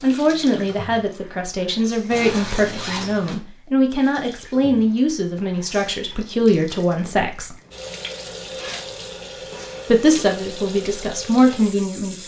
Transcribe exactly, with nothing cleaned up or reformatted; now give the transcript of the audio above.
Unfortunately, the habits of crustaceans are very imperfectly known, and we cannot explain the uses of many structures peculiar to one sex. But this subject will be discussed more conveniently